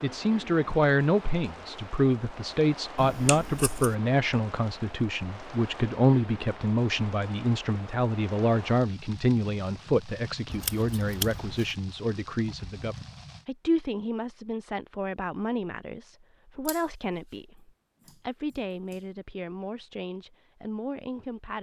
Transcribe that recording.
It seems to require no pains to prove that the states ought not to prefer a national constitution, which could only be kept in motion by the instrumentality of a large army continually on foot to execute the ordinary requisitions or decrees of the government. I do think he must have been sent for about money matters, for what else can it be? Every day made it appear more strange and more incompatible